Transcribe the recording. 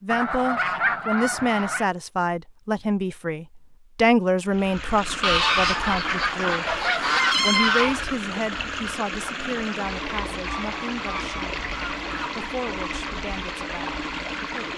Vampa, when this man is satisfied, let him be free. Danglars remained prostrate while the Count withdrew. When he raised his head, he saw disappearing down the passage nothing but a shadow, before which the bandits arrived.